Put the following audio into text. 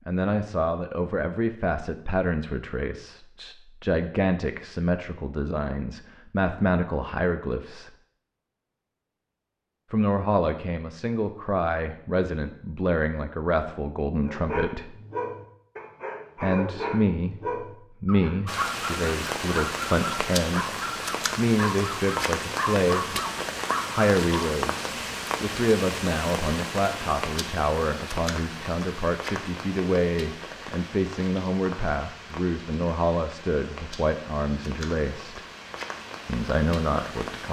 And then I saw that over every facet patterns were traced, gigantic symmetrical designs, mathematical hieroglyphs. From Norhala came a single cry, resonant, blaring like a wrathful golden trumpet. And me, with those little clenched hands, me, they stripped like a slave. Higher we rose, the three of us now upon the flat top of the tower, upon whose counterpart 50 feet away, and facing the homeward path, Ruth and Norhala stood with white arms interlaced. I know not what to call